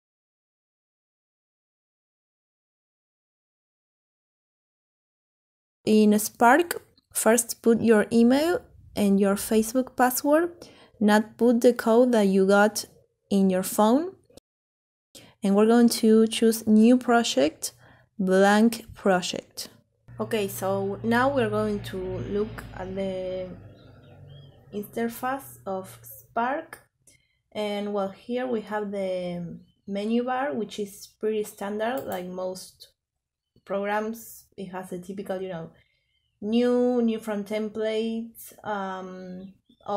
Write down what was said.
In Spark, first put your email and your Facebook password, not put the code that you got in your phone. And we're going to choose new project, blank project. Okay, so now we're going to look at the interface of Spark. And well, here we have the menu bar, which is pretty standard, like most programs. It has a typical, new from templates,